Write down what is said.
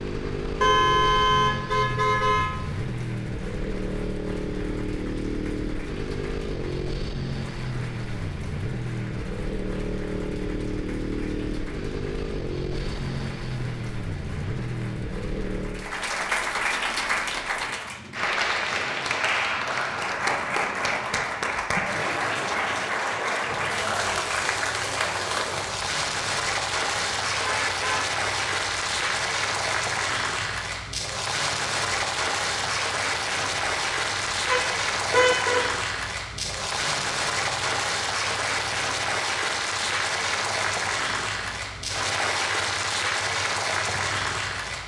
(no speech)